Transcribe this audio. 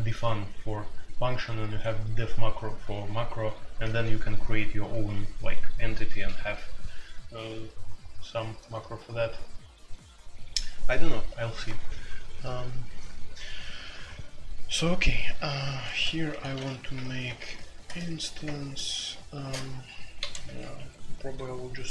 bfun for function, and you have def macro for macro, and then you can create your own like entity and have some macro for that. I don't know, I'll see. So okay, here I want to make instance. Yeah, probably I will just